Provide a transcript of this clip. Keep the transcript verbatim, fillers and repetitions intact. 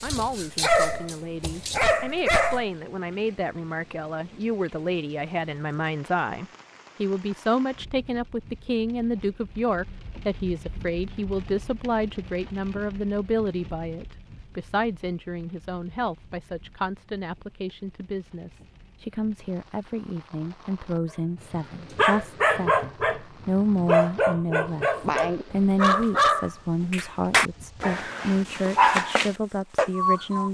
I'm always insulting the ladies. I may explain that when I made that remark, Ella, you were the lady I had in my mind's eye. He will be so much taken up with the king and the Duke of York that he is afraid he will disoblige a great number of the nobility by it, besides injuring his own health by such constant application to business. She comes here every evening and throws in seven, just seven, no more and no less, Bang. and then weeps as one whose heart would split. New Church had shriveled up to the original